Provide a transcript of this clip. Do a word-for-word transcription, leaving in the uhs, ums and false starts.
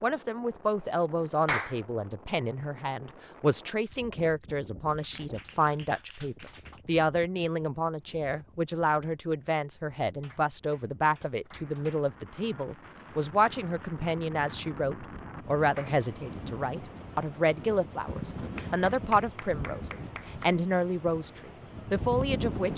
One of them, with both elbows on the table and a pen in her hand, was tracing characters upon a sheet of fine Dutch paper. The other, kneeling upon a chair, which allowed her to advance her head and bust over the back of it to the middle of the table, was watching her companion as she wrote, or rather hesitated to write, a pot of red gilliflowers, another pot of primroses, and an early rose tree, the foliage of which